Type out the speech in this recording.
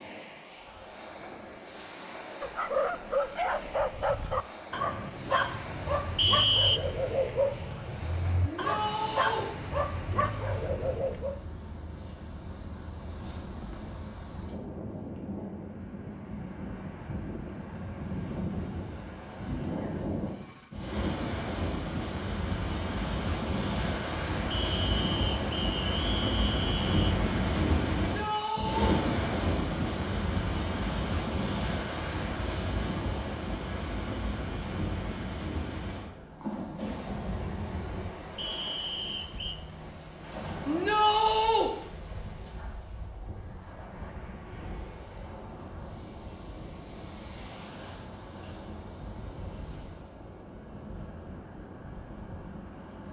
(no speech)